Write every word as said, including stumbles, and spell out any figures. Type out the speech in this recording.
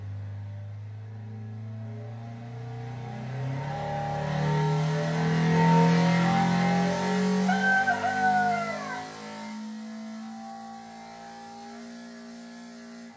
(no speech)